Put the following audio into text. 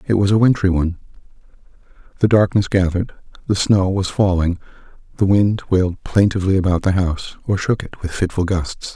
It was a wintry one. The darkness gathered, the snow was falling, the wind wailed plaintively about the house, or shook it with fitful gusts.